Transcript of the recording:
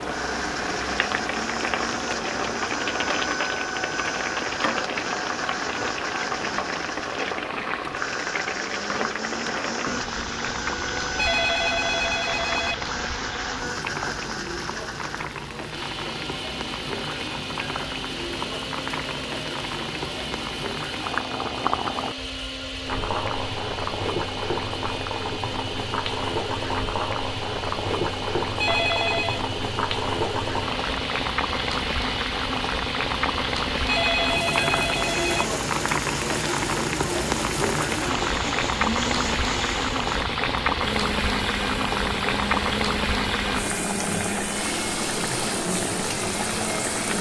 (no speech)